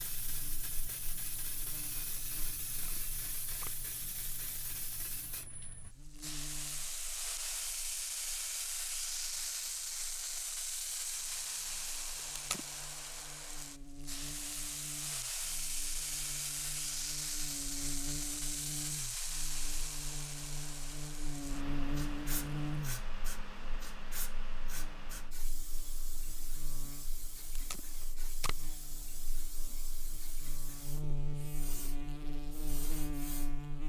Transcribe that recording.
(no speech)